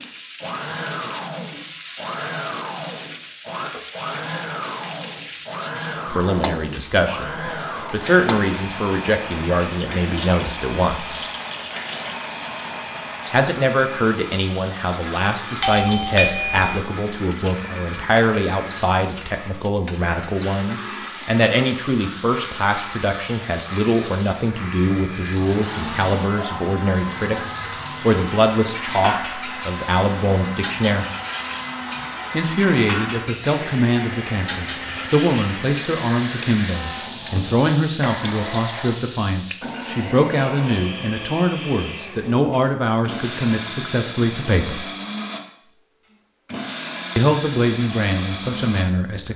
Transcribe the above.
Preliminary discussion, but certain reasons for rejecting the argument may be noticed at once. Has it never occurred to anyone how the last deciding tests applicable to a book are entirely outside of technical and grammatical ones, and that any truly first-class production has little or nothing to do with the rules and calibers of ordinary critics, or the bloodless chalk of Allenbone's dictionary? Infuriated at the self-command of the captive, the woman placed her arms akimbo, and throwing herself into a posture of defiance, she broke out anew in a torrent of words that no art of ours could commit successfully to paper. She held the blazing brand in such a manner as to